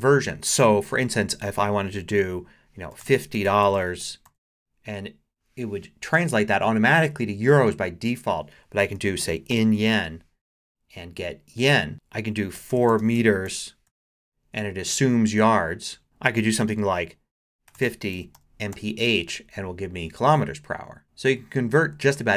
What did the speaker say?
version. So for instance, if I wanted to do $50 and it would translate that automatically to euros by default, but I can do say in yen and get yen. I can do 4 meters and it assumes yards. I could do something like 50 mph and it will give me kilometers per hour. So you can convert just about